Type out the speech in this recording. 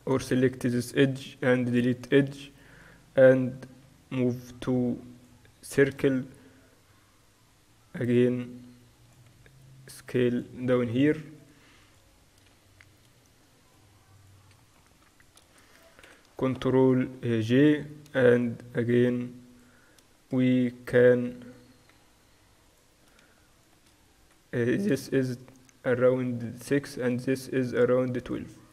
or select this edge and delete edge and move to circle. Again, scale down here. Control J, and again we can this is around 6 and this is around 12.